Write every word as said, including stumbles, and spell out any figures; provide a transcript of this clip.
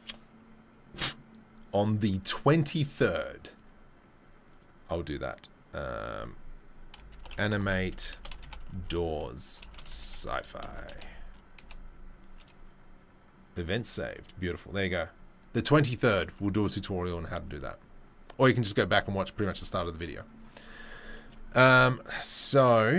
on the twenty-third. I'll do that. Um, animate doors sci-fi. Event saved. Beautiful. There you go. The twenty-third, we'll do a tutorial on how to do that. Or you can just go back and watch pretty much the start of the video. Um, so...